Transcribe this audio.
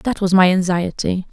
That was my anxiety.